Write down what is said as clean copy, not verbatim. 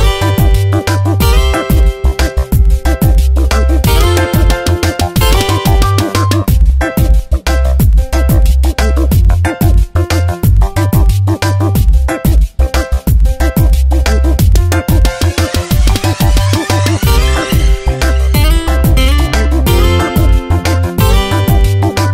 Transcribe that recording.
(no speech)